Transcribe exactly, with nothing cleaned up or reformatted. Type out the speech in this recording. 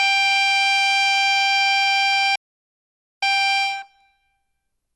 (no speech)